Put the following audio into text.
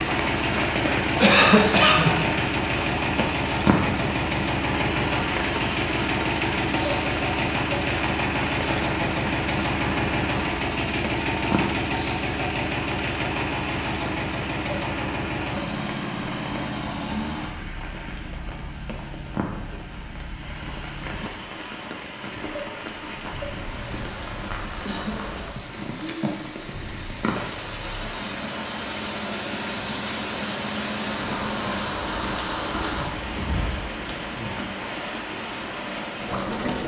(no speech)